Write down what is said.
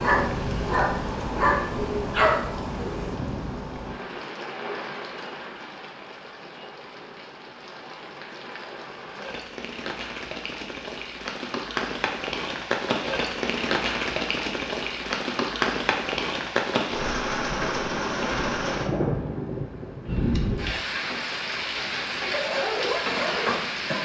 (no speech)